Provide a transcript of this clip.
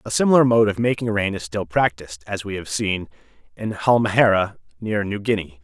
A similar mode of making rain is still practiced, as we have seen in Halmahera near New Guinea.